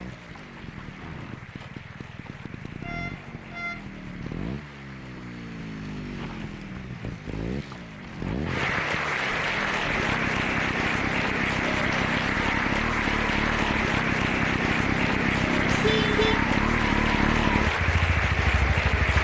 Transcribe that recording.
(no speech)